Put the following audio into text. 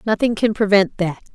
Nothing can prevent that.